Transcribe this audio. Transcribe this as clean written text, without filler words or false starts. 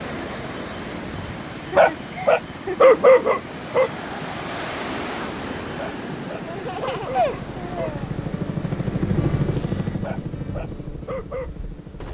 (no speech)